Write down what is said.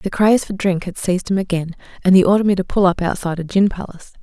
The craze for drink had seized him again, and he ordered me to pull up outside a gin palace.